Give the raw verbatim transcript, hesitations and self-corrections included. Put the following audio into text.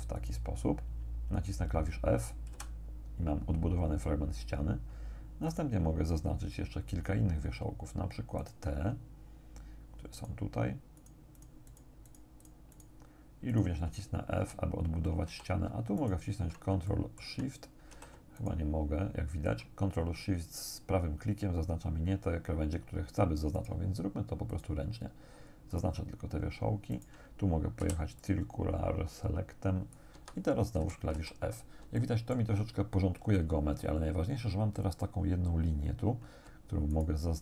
w taki sposób. Nacisnę klawisz F i mam odbudowany fragment ściany. Następnie mogę zaznaczyć jeszcze kilka innych wierzchołków, na przykład te, które są tutaj. I również nacisnę F, aby odbudować ścianę, a tu mogę wcisnąć kontrol shift. Chyba nie mogę, jak widać. kontrol shift z prawym klikiem zaznacza mi nie te krawędzie, które chcę, by zaznaczał, więc zróbmy to po prostu ręcznie. Zaznaczę tylko te wierzchołki. Tu mogę pojechać Circular Selectem i teraz znowuż klawisz F. Jak widać, to mi troszeczkę porządkuje geometrię, ale najważniejsze, że mam teraz taką jedną linię tu, którą mogę zaznaczyć.